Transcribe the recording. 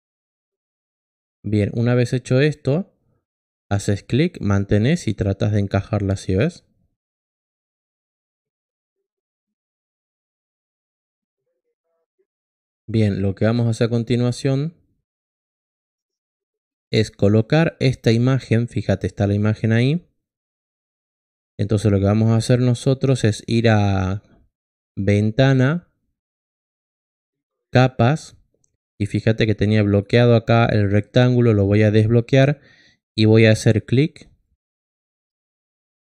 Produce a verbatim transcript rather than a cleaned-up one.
Bien, una vez hecho esto, haces clic, mantenés y tratas de encajarla así, ¿ves? Bien, lo que vamos a hacer a continuación es colocar esta imagen, fíjate, está la imagen ahí. Entonces lo que vamos a hacer nosotros es ir a Ventana, Capas, y fíjate que tenía bloqueado acá el rectángulo, lo voy a desbloquear y voy a hacer clic